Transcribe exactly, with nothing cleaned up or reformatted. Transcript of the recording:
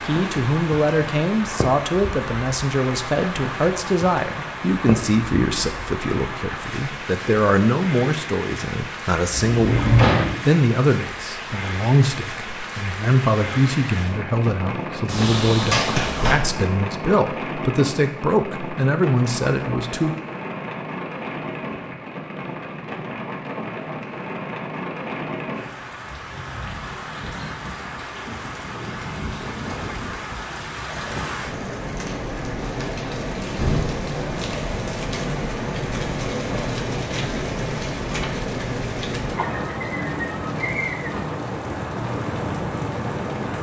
He to whom the letter came saw to it that the messenger was fed to heart's desire. You can see for yourself, if you look carefully, that there are no more stories in it, not a single one. Then the other days had a long stick, and Grandfather Goosey Gander held it out so the little boy duck could grasp it in his bill. But the stick broke, and everyone said it was too